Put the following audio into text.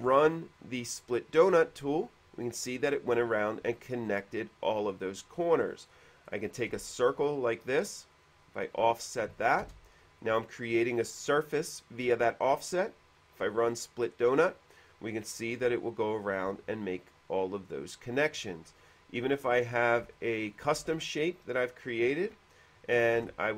run the split donut tool, we can see that it went around and connected all of those corners. I can take a circle like this. If I offset that, now I'm creating a surface via that offset. If I run split donut, we can see that it will go around and make all of those connections. Even if I have a custom shape that I've created and I